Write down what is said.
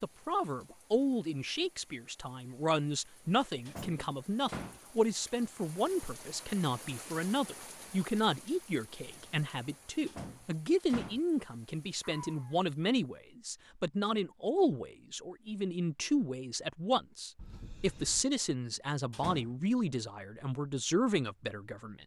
The proverb, old in Shakespeare's time, runs, "Nothing can come of nothing. What is spent for one purpose cannot be for another. You cannot eat your cake and have it too. A given income can be spent in one of many ways, but not in all ways or even in two ways at once." If the citizens as a body really desired and were deserving of better government,